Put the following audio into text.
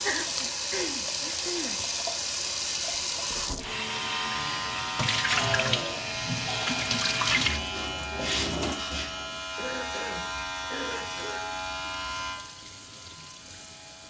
(no speech)